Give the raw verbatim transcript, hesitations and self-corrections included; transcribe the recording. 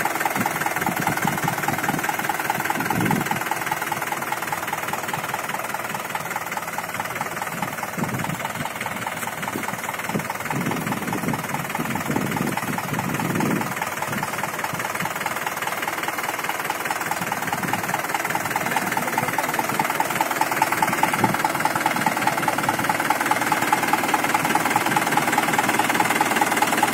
(no speech)